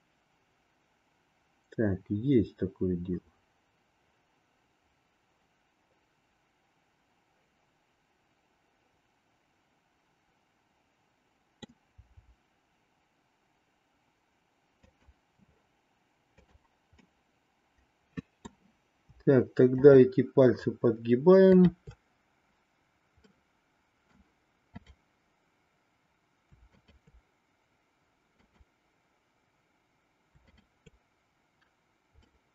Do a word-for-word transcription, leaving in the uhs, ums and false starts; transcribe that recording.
Так, есть такое дело. Так, тогда эти пальцы подгибаем.